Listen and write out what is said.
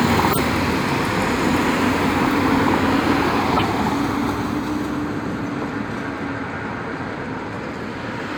(no speech)